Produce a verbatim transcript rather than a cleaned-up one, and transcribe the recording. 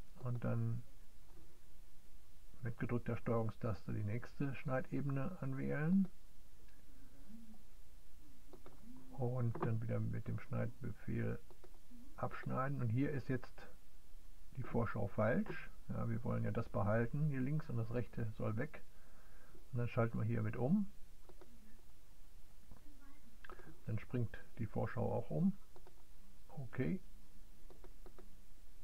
und dann mit gedrückter Steuerungstaste die nächste Schneidebene anwählen und dann wieder mit dem Schneidbefehl abschneiden. Und hier ist jetzt die Vorschau falsch. Ja, wir wollen ja das behalten hier links und das rechte soll weg. Und dann schalten wir hier mit um. Dann springt die Vorschau auch um. Okay.